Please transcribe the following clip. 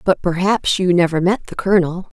But perhaps you never met the Colonel.